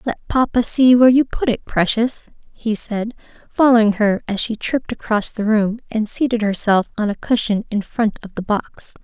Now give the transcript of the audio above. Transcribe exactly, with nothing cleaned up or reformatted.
"Let Papa see where you put it, precious," he said, following her as she tripped across the room and seated herself on a cushion in front of the box.